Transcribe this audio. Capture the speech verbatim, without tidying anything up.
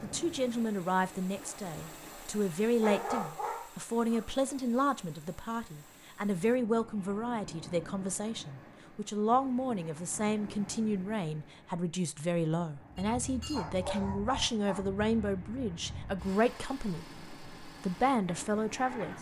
The two gentlemen arrived the next day to a very late dinner, affording a pleasant enlargement of the party and a very welcome variety to their conversation, which a long morning of the same continued rain had reduced very low. And as he did, there came rushing over the Rainbow Bridge a great company, the band of fellow travellers,